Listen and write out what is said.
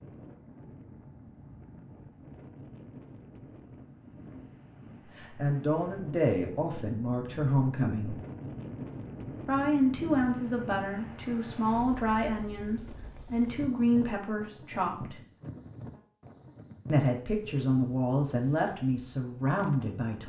and dawn of day often marked her homecoming. Fry in 2 ounces of butter, 2 small dry onions, and 2 green peppers chopped. That had pictures on the walls and left me surrounded by